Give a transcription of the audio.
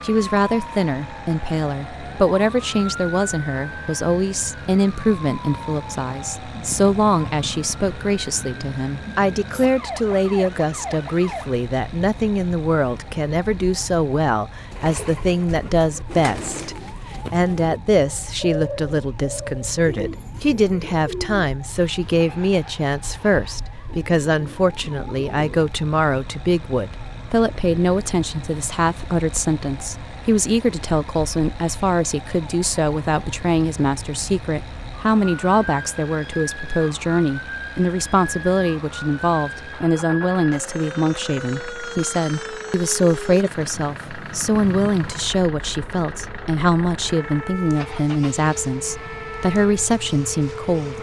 She was rather thinner and paler, but whatever change there was in her was always an improvement in Philip's eyes, so long as she spoke graciously to him. I declared to Lady Augusta briefly that nothing in the world can ever do so well as the thing that does best, and at this she looked a little disconcerted. She didn't have time, so she gave me a chance first, because unfortunately I go tomorrow to Bigwood. Philip paid no attention to this half-uttered sentence. He was eager to tell Coulson, as far as he could do so without betraying his master's secret, how many drawbacks there were to his proposed journey, and the responsibility which it involved, and his unwillingness to leave Monkshaven. He said he was so afraid of herself, so unwilling to show what she felt, and how much she had been thinking of him in his absence, that her reception seemed cold